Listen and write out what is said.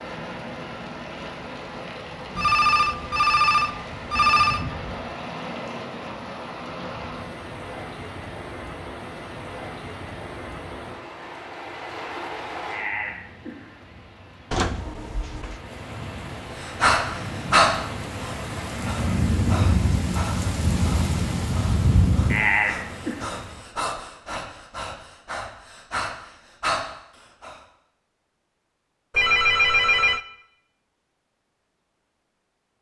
(no speech)